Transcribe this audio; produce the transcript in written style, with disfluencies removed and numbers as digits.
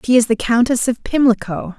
He is the Countess of Pimlico.